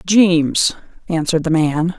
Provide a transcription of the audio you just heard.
"Jeems," answered the man.